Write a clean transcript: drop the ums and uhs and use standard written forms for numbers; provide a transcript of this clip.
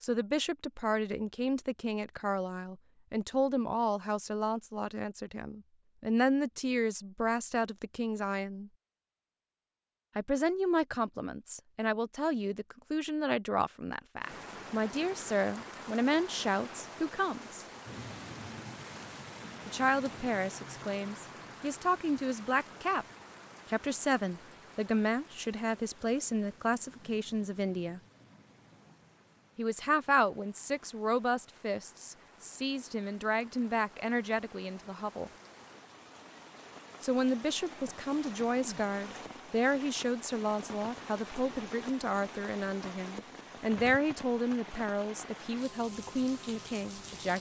So the bishop departed and came to the king at Carlisle, and told him all how Sir Launcelot answered him. And then the tears brast out of the king's eyen. I present you my compliments, and I will tell you the conclusion that I draw from that fact. My dear sir, when a man shouts, who comes? The child of Paris exclaims, he is talking to his black cap. Chapter 7. The gamin should have his place in the classifications of India. He was half out when 6 robust fists seized him and dragged him back energetically into the hovel. So when the bishop was come to Joyous-Gard, there he showed Sir Launcelot how the Pope had written to Arthur and unto him, and there he told him the perils if he withheld the queen from the king.